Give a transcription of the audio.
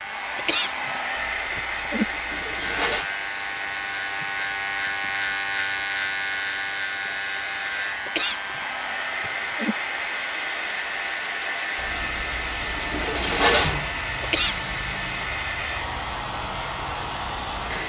(no speech)